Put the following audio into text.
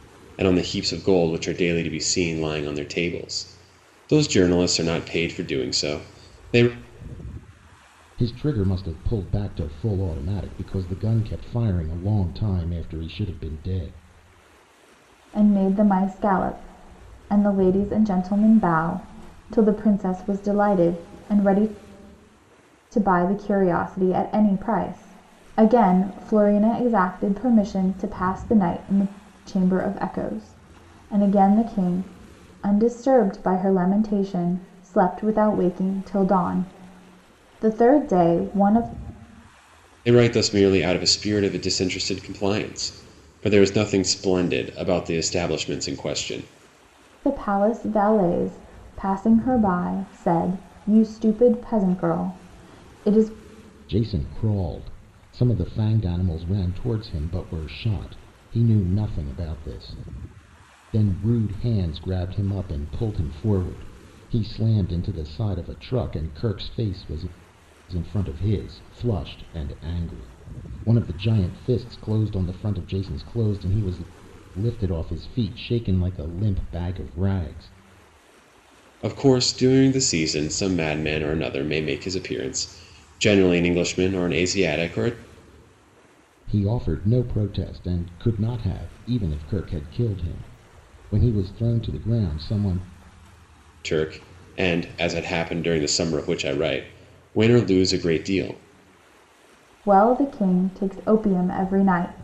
and on the heaps of gold which are daily to be seen lying on their tables. Those journalists are not paid for doing so. His trigger must have pulled back to full automatic because the gun kept firing a long time after he should have been dead. And made the mice gallop, and the ladies and gentlemen bow, till the princess was delighted and ready to buy the curiosity at any price. Again, Florina exacted permission to pass the night in the Chamber of Echoes, and again the king, undisturbed by her lamentation, slept without waking till dawn. The third day, They write thus merely out of a spirit of a disinterested compliance, for there is nothing splendid about the establishments in question. The palace valets, passing her by, said, "You stupid peasant girl, it is..." Jason crawled. Some of the fanged animals ran towards him but were shot. He knew nothing about this. Then rude hands grabbed him up and pulled him forward. He slammed into the side of a truck, and Kirk's face was in front of his, flushed and angry. One of the giant fists closed on the front of Jason's clothes, and he was lifted off his feet, shaken like a limp bag of rags. Of course, during the season, some madman or another may make his appearance, generally an Englishman or an Asiatic or a... He offered no protest, and could not have, even if Kirk had killed him. When he was thrown to the ground, someone... Turk, and, as had happened during the summer of which I write, win or lose a great deal. Well, the king takes opium every night.